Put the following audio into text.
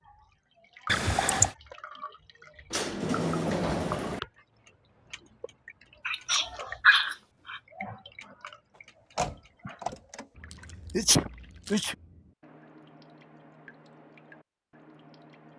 3